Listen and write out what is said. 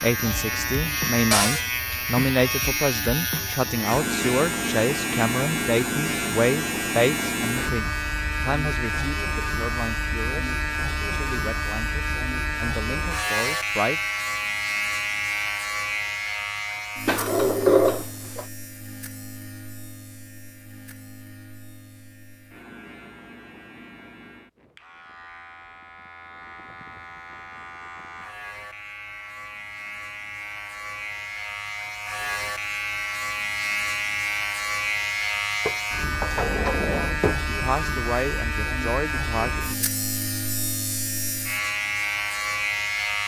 1860, May 9th, nominated for president, shutting out Seward, Chase, Cameron, Dayton, Wade, Bates, and McCain. Time has refuted the turbine furious, chilly wet blankets, and the Lincoln story, bright, passed away, and with joy departed.